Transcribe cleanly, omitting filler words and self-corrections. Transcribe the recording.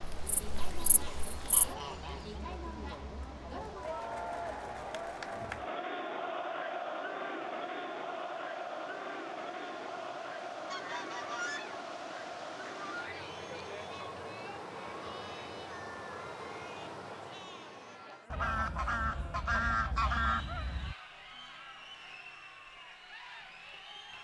(no speech)